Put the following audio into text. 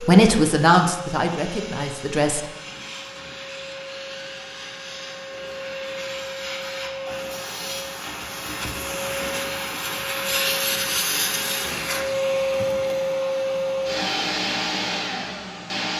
When it was announced that I'd recognize the dress,